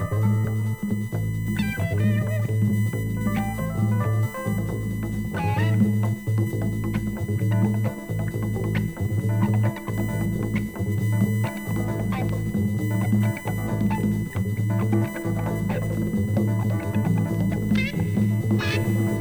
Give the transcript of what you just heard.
(no speech)